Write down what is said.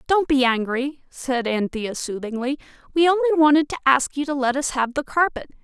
"Don't be angry," said Anthea soothingly. "We only wanted to ask you to let us have the carpet.